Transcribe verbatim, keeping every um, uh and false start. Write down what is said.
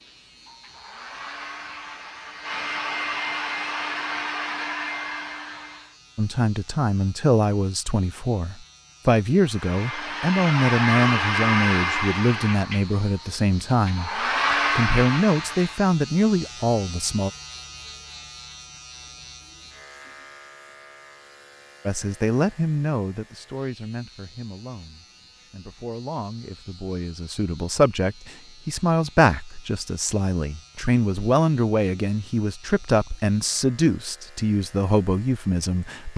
From time to time until I was twenty-four. Five years ago, Emma met a man of his own age who had lived in that neighborhood at the same time. Comparing notes, they found that nearly all the small they let him know that the stories are meant for him alone, and before long, if the boy is a suitable subject, he smiles back just as slyly. Train was well underway again. He was tripped up and seduced, to use the hobo euphemism,